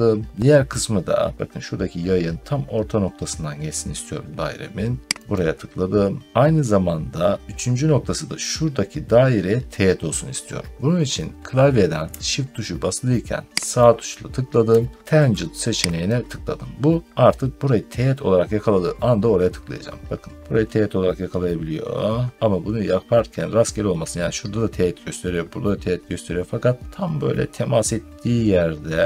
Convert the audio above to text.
Diğer kısmı da bakın şuradaki yayın tam orta noktasından geçsin istiyorum dairemin. Buraya tıkladım. Aynı zamanda 3. noktası da şuradaki daireye teğet olsun istiyorum. Bunun için klavyeden Shift tuşu basılıyken sağ tuşla tıkladım. Tangent seçeneğine tıkladım. Bu artık burayı teğet olarak yakaladığı anda oraya tıklayacağım. Bakın burayı teğet olarak yakalayabiliyor. Ama bunu yaparken rastgele olmasın. Yani şurada da teğet gösteriyor. Burada da teğet gösteriyor. Fakat tam böyle temas ettiği yerde